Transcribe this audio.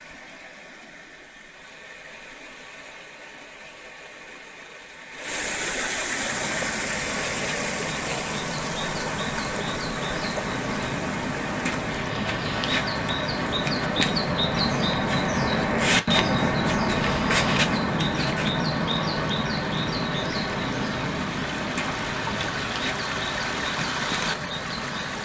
(no speech)